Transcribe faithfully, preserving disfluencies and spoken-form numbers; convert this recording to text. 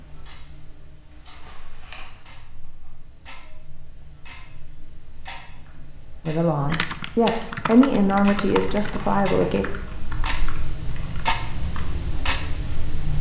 With a lán. Yes, any enormity is justifiable against